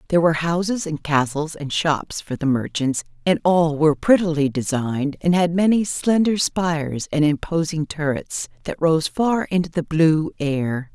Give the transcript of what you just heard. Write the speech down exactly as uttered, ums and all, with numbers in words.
There were houses and castles and shops for the merchants, and all were prettily designed and had many slender spires and imposing turrets that rose far into the blue air.